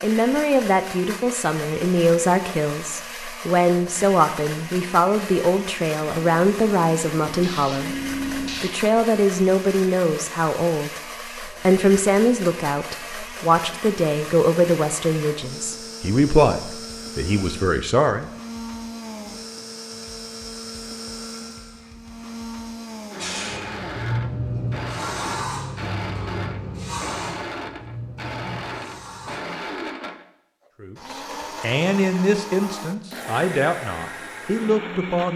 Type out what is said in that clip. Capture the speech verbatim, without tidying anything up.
In memory of that beautiful summer in the Ozark Hills, when, so often, we followed the old trail around the rise of Mutton Hollow, the trail that is nobody knows how old, and from Sammy's lookout, watched the day go over the western ridges. He replied that he was very sorry. And in this instance, I doubt not, he looked upon